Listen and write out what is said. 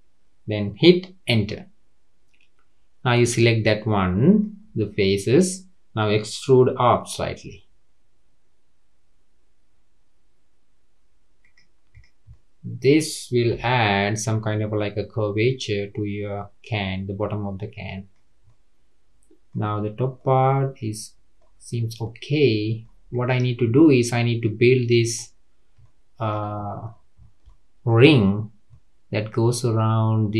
then hit enter. Now you select that one, the faces. Now extrude up slightly. This will add some kind of like a curvature to your can, the bottom of the can. Now the top part seems okay. What I need to do is I need to build this ring that goes around